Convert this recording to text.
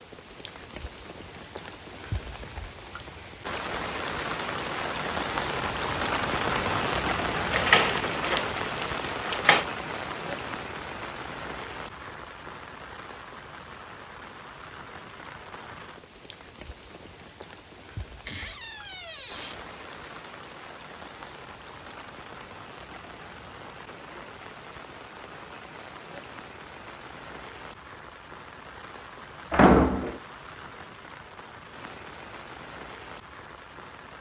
(no speech)